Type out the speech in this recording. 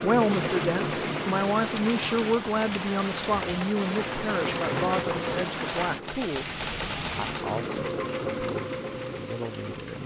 Well, Mr. Dent, my wife and me sure were glad to be on the spot when you and Miss Parrish got bogged on the edge of the Black Pool." I also was a little negative.